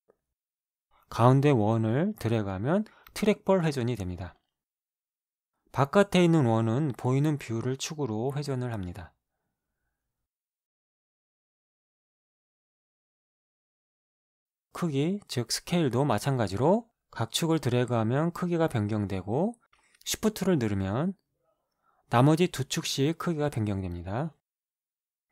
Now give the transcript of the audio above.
가운데 원을 드래그하면 트랙볼 회전이 됩니다. 바깥에 있는 원은 보이는 뷰를 축으로 회전을 합니다. 크기, 즉 스케일도 마찬가지로 각 축을 드래그하면 크기가 변경되고 Shift를 누르면 나머지 두 축씩 크기가 변경됩니다.